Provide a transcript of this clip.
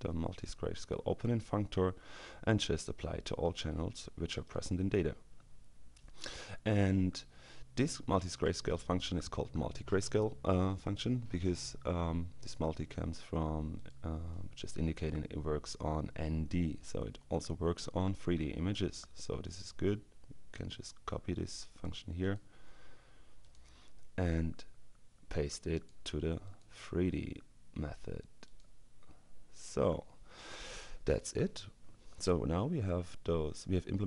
the multi-grayscale opening functor and just apply it to all channels which are present in data. And this multi-grayscale function is called multi-grayscale function because this multi comes from just indicating it works on ND, so it also works on 3D images. So this is good. You can just copy this function here and paste it to the 3D method. So that's it. So now we have implemented